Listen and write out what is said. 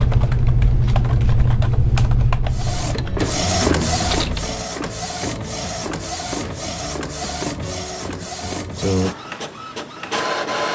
So